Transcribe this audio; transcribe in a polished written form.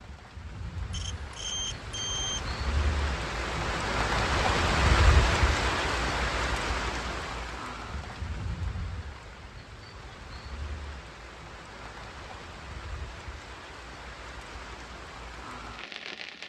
(no speech)